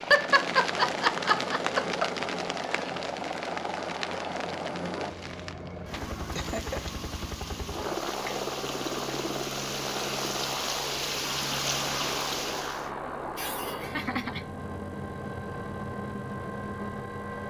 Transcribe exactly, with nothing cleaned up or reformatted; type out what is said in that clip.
(no speech)